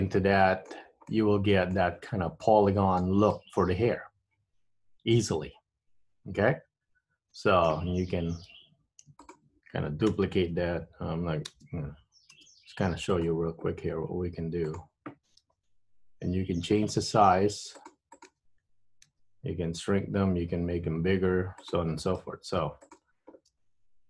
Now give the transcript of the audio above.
into that, you will get that kind of polygon look for the hair easily. Okay, so you can kind of duplicate that. Just kind of show you real quick here what we can do. And you can change the size. You can shrink them, you can make them bigger, so on and so forth. So